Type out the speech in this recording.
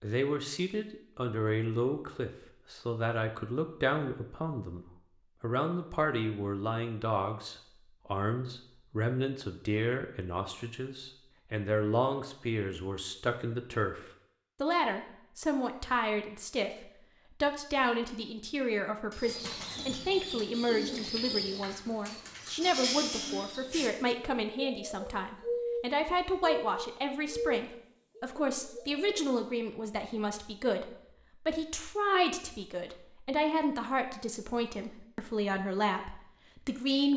They were seated under a low cliff, so that I could look down upon them. Around the party were lying dogs, arms, remnants of deer and ostriches, and their long spears were stuck in the turf. The latter, somewhat tired and stiff, ducked down into the interior of her prison, and thankfully emerged into liberty once more. She never would before, for fear it might come in handy sometime, and I've had to whitewash it every spring. Of course, the original agreement was that he must be good, but he tried to be good, and I hadn't the heart to disappoint him. Carefully on her lap, the green